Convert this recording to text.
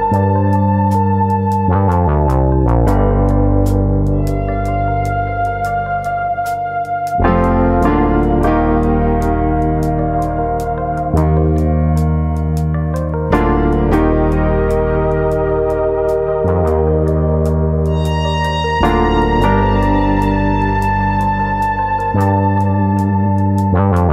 (no speech)